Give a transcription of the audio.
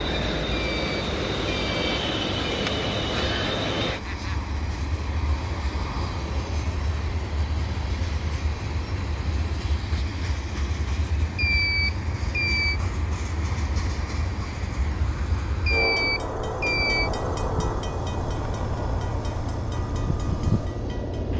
(no speech)